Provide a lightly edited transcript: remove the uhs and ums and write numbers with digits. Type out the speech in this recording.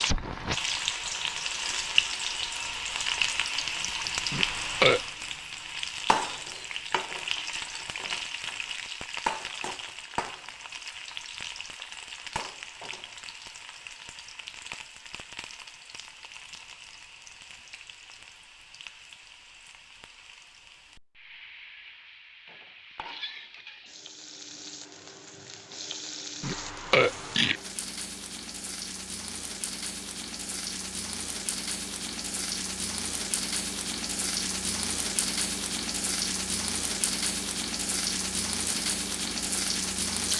(no speech)